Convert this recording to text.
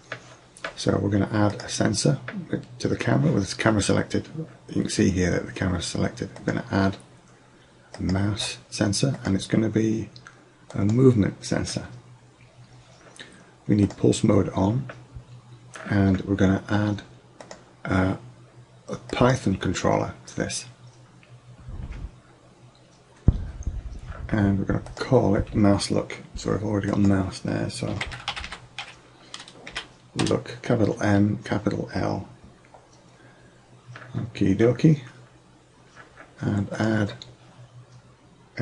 So we're going to add a sensor to the camera with this camera selected. You can see here that the camera is selected. We're going to add a mouse sensor, and it's going to be a movement sensor. We need pulse mode on, and we're going to add a Python controller to this. And we're going to call it mouse look. So I've already got mouse there, so look, capital M, capital L. Okie dokie. And add